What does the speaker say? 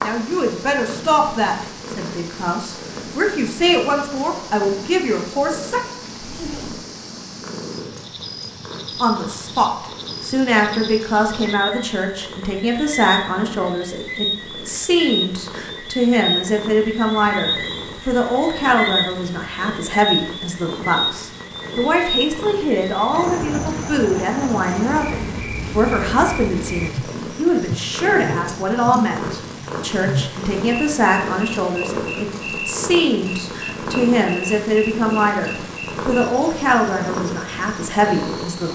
Now you had better stop that, said Big Klaus, for if you say it once more, I will give your horse on the spot. Soon after, Big Klaus came out of the church, and taking up the sack on his shoulders, it seemed to him as if it had become lighter, for the old cattle driver was not half as heavy as Little Klaus. The wife hastily hid all the beautiful food and the wine in her oven, for if her husband had seen it, he would have been sure to ask what it all meant. The church, and taking up the sack on his shoulders, it seemed to him as if it had become lighter, for the old cattle driver was not half as heavy as Little